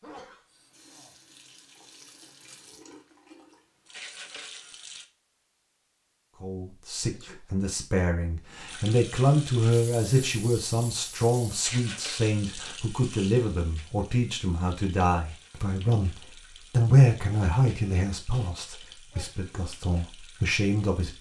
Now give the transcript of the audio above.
Cold, sick and despairing, and they clung to her as if she were some strong, sweet saint who could deliver them or teach them how to die. If I run, then where can I hide till he has passed? Whispered Gaston, ashamed of his